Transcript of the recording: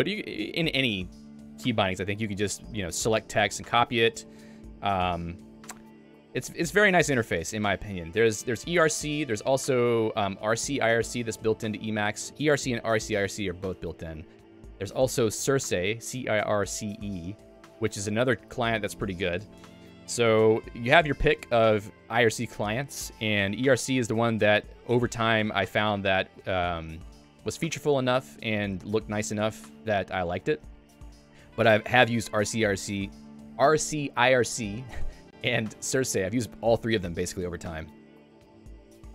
But in any key bindings, I think you can just, you know, select text and copy it. It's very nice interface, in my opinion. There's ERC, there's also RC IRC that's built into Emacs. ERC and RC IRC are both built in. There's also Circe, C-I-R-C-E, which is another client that's pretty good. So you have your pick of IRC clients, and ERC is the one that over time I found that was featureful enough and looked nice enough that I liked it. But I have used RC IRC, and Circe. I've used all three of them basically over time.